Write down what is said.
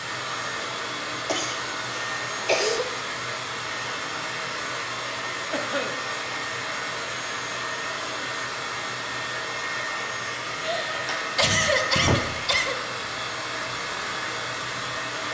(no speech)